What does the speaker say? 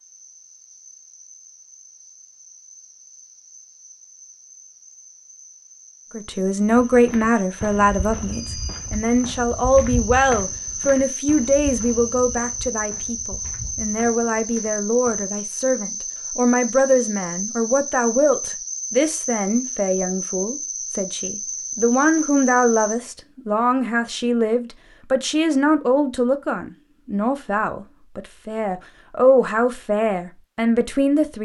Or two is no great matter for a lad of Upmeads, and then shall all be well, for in a few days we will go back to thy people, and there will I be their lord or thy servant, or my brother's man, or what thou wilt. This then, fair young fool, said she, the one whom thou lovest, long hath she lived, but she is not old to look on, nor foul, but fair, oh, how fair! And between the three